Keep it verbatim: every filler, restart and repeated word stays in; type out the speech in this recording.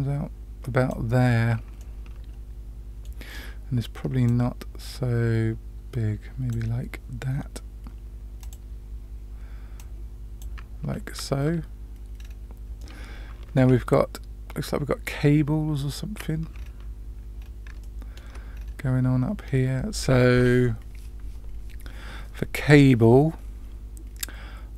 out about there, and it's probably not so big, maybe like that, like so. Now we've got, looks like we've got cables or something going on up here. So for cable,